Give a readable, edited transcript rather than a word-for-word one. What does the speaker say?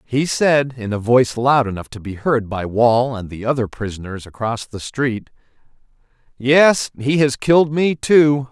He said, in a voice loud enough to be heard by Wall and the other prisoners across the street, "Yes, he has killed me too."